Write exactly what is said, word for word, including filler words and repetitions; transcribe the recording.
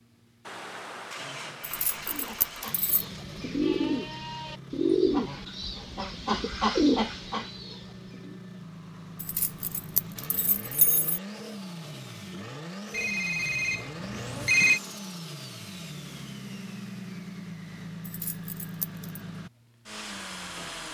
(no speech)